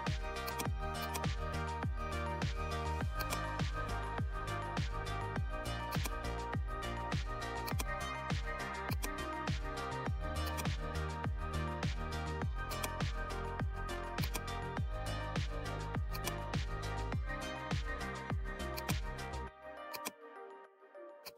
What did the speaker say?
(no speech)